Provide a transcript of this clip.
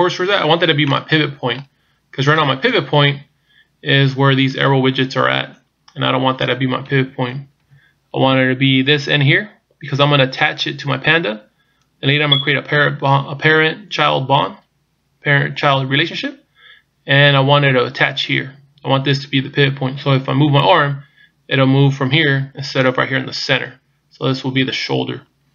course for that, I want that to be my pivot point, because right now my pivot point is where these arrow widgets are at, and I don't want that to be my pivot point. I want it to be this end here, because I'm going to attach it to my Panda, and later I'm going to create a parent-child bond, parent-child relationship, and I want it to attach here. I want this to be the pivot point, so if I move my arm, it'll move from here instead of right here in the center. So this will be the shoulder.